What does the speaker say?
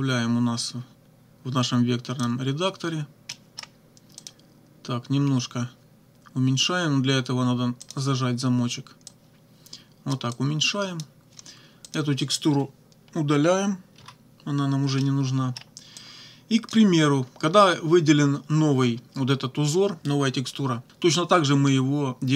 Добавляем у нас в нашем векторном редакторе. Так, немножко уменьшаем. Для этого надо зажать замочек. Вот так уменьшаем. Эту текстуру удаляем. Она нам уже не нужна. И, к примеру, когда выделен новый вот этот узор, новая текстура, точно так же мы его делаем.